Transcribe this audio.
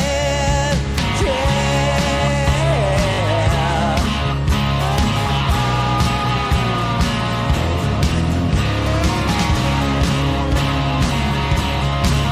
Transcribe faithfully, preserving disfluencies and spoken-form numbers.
(no speech)